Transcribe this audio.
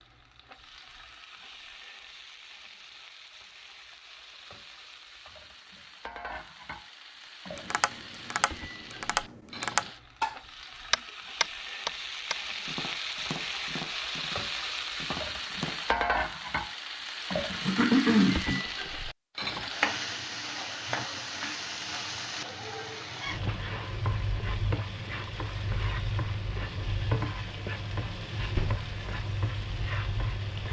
(no speech)